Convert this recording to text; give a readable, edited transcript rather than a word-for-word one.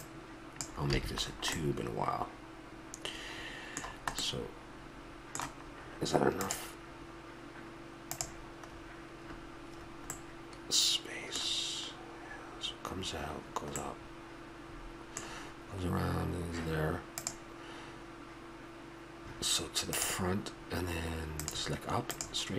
I'll make this a tube in a while. So, is that enough space? So it comes out, goes up, goes around, and is there. So to the front, and then just like up, straight.